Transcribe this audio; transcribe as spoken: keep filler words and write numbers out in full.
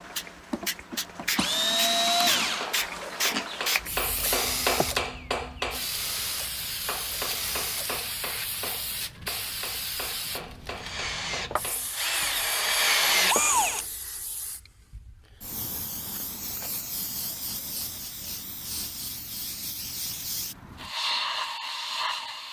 (no speech)